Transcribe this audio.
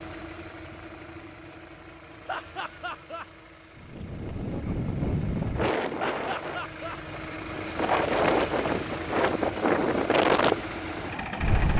(no speech)